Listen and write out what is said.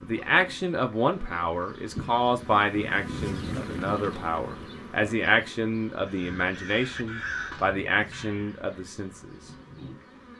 The action of one power is caused by the action of another power, as the action of the imagination by the action of the senses.